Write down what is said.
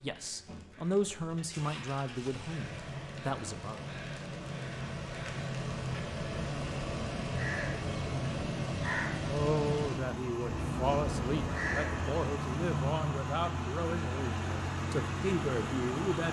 Yes, on those terms he might drive the wood home. That was above him. Oh, that he would fall asleep, let the mortals live on without growing old. To think of you, that